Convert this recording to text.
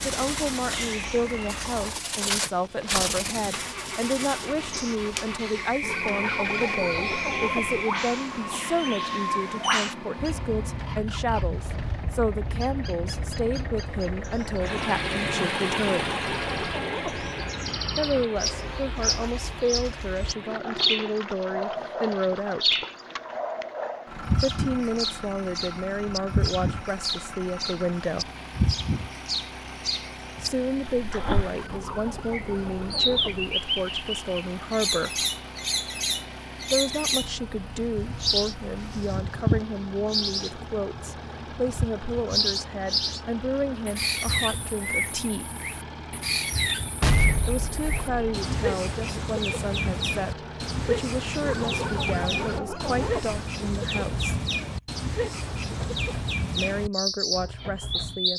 that Uncle Martin was building a house for himself at Harbor Head, and did not wish to move until the ice formed over the bay, because it would then be so much easier to transport his goods and chattels. So the Campbells stayed with him until the captain should return. Nevertheless, her heart almost failed her as she got into the little dory and rowed out. 15 minutes longer did Mary Margaret watch restlessly at the window. Soon the Big Dipper light was once more gleaming cheerfully athwart the stormy harbor. There was not much she could do for him beyond covering him warmly with quilts, placing a pillow under his head, and brewing him a hot drink of tea. It was too cloudy to tell just when the sun had set, but she was sure it must be down, for it was quite dark in the house. Mary Margaret watched restlessly at